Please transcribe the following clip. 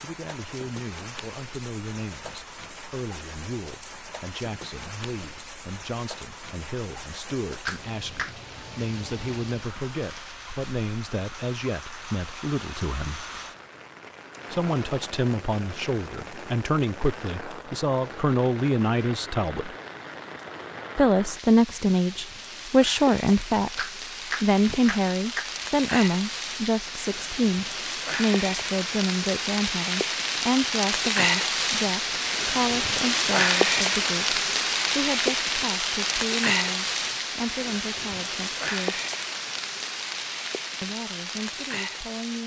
He began to hear new or unfamiliar names: Early and Ewell, and Jackson and Lee, and Johnston and Hill and Stewart and Ashton. Names that he would never forget, but names that as yet meant little to him. Someone touched him upon the shoulder, and turning quickly, he saw Colonel Leonidas Talbot. Phyllis, the next in age, was short and fat. Then came Harry, then Irma, just 16, named after a German great-grandmother, and last of all, Jack, tallest and scariest of the group, who had just passed his preliminaries and would enter college next year. The waters and Kitty was pulling you